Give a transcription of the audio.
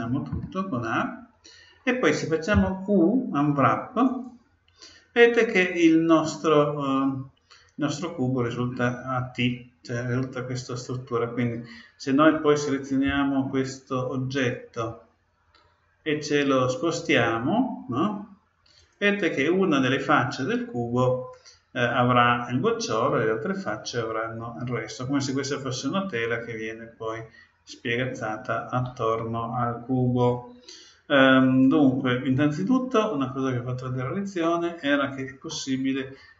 tutto con A, e poi se facciamo unwrap, vedete che il nostro cubo risulta a T, cioè risulta questa struttura. Quindi se noi poi selezioniamo questo oggetto e ce lo spostiamo, no? Vedete che una delle facce del cubo avrà il bocciolo e le altre facce avranno il resto, come se questa fosse una tela che viene poi spiegazzata attorno al cubo. Dunque, innanzitutto una cosa che ho fatto vedere alla lezione era che è possibile